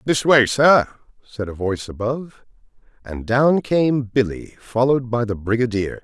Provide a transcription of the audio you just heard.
"This way, sir," said a voice above, and down came Billy, followed by the brigadier.